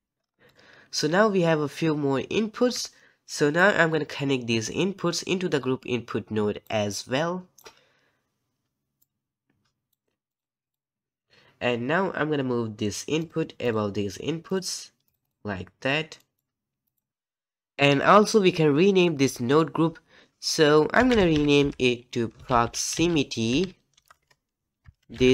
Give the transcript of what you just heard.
So now we have a few more inputs. So now I'm going to connect these inputs into the group input node as well. And now I'm going to move this input above these inputs like that. And also we can rename this node group. So I'm going to rename it to proximity.